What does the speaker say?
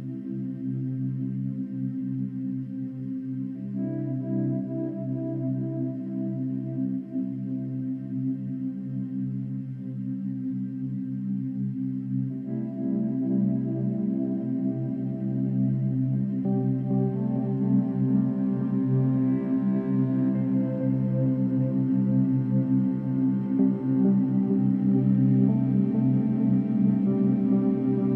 (no speech)